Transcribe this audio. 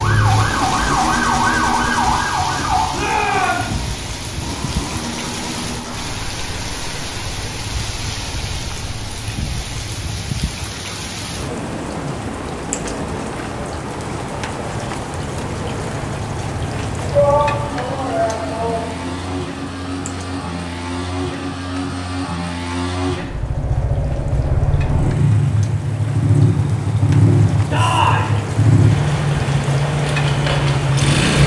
(no speech)